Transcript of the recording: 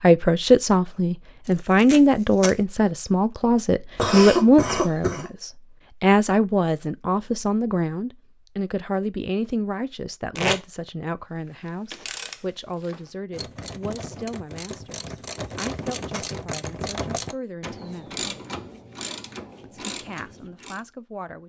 I approached it softly, and finding that door inside a small closet, knew at once where I was. As I was in office on the ground, and it could hardly be anything righteous that led to such an outcry in the house, which, although deserted, was still my master's, I felt justified in searching further into the matter. He cast on the flask of water